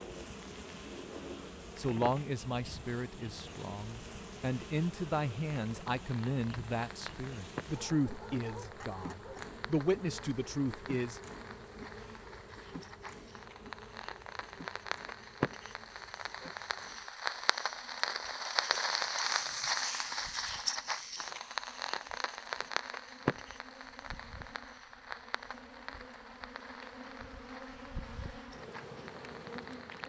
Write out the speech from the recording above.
So long as my spirit is strong, and into thy hands I commend that spirit. The truth is God. The witness to the truth is